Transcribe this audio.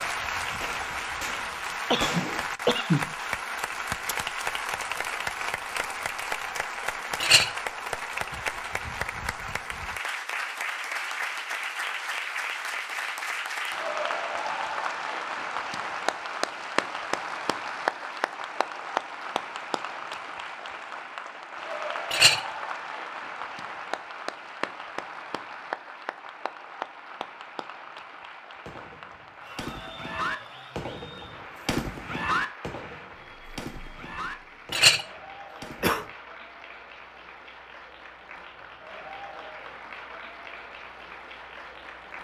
(no speech)